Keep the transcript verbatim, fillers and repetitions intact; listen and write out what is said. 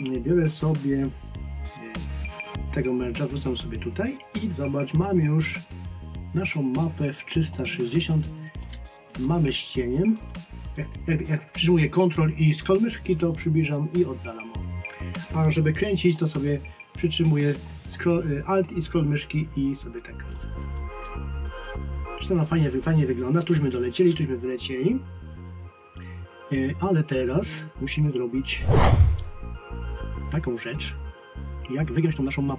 biorę sobie tego męcza, wrzucam sobie tutaj i zobacz, mam już naszą mapę w trzysta sześćdziesiąt, mamy z cieniem. Jak, jak, jak przytrzymuję Ctrl i scroll myszki, to przybliżam i oddalam. A żeby kręcić, to sobie przytrzymuję scroll, Alt i scroll myszki i sobie tak kręcę. Zresztą no, fajnie, fajnie wygląda, tuśmy dolecieli, tuśmy wylecieli. Ale teraz musimy zrobić taką rzecz, jak wygrać tą naszą mapę.